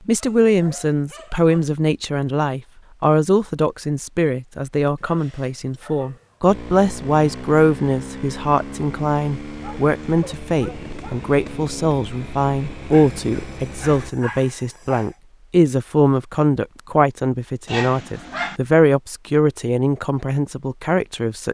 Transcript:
Mr. Williamson's Poems of Nature and Life are as orthodox in spirit as they are commonplace in form. God bless wise groveners whose hearts incline, workmen to faith and grateful souls refine, or to exult in the basest blank, is a form of conduct quite unbefitting an artist. The very obscurity and incomprehensible character of such